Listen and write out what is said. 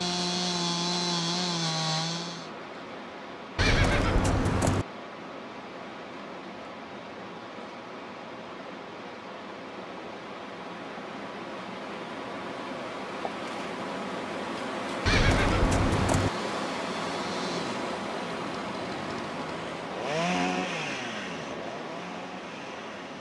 (no speech)